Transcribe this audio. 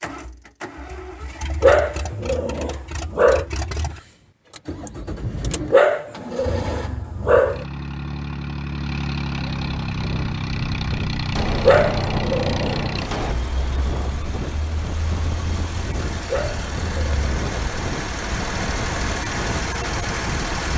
(no speech)